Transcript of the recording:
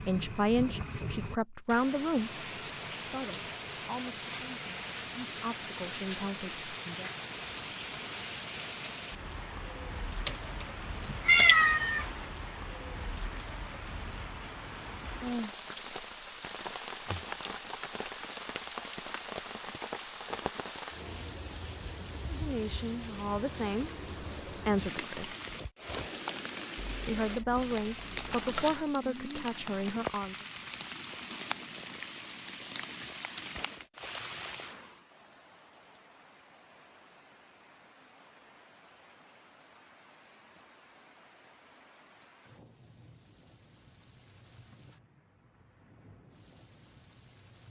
Inch by inch, she crept round the room, startled, almost defeating each obstacle she encountered in death. Continuation, all the same, answered the critic. She heard the bell ring, but before her mother could catch her in her arms,